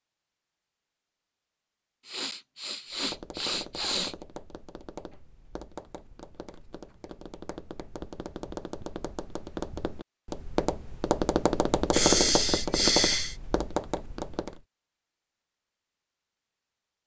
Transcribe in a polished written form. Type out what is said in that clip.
(no speech)